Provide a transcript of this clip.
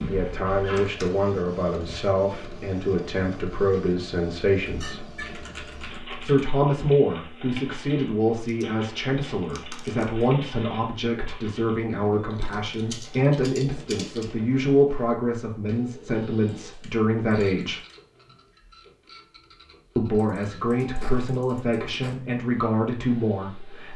He had time in which to wonder about himself and to attempt to probe his sensations. Sir Thomas More, who succeeded Wolsey as Chancellor, is at once an object deserving our compassion and an instance of the usual progress of men's sentiments during that age, who bore as great personal affection and regard to More